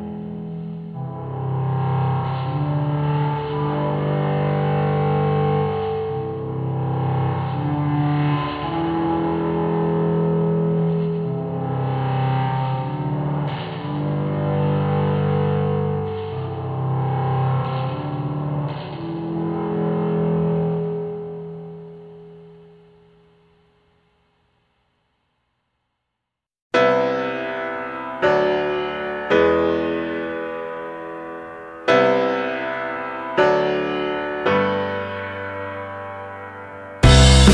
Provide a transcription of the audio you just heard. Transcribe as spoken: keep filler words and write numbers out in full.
(no speech)